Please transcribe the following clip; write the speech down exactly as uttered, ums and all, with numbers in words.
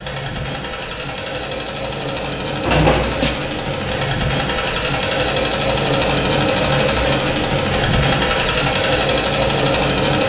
(no speech)